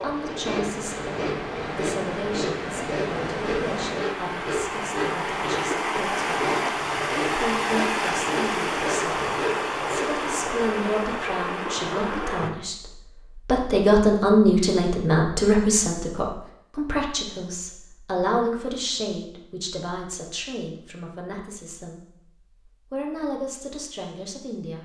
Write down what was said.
On the choices of the celebrations and motivation of discussing the Duchess of Portsmouth, improvement of so that the splendor of the crown should not be tarnished. But they got an unmutilated man to represent the cock, Comprachicos, allowing for the shade which divides a trade from a fanaticism, were analogous to the stranglers of India.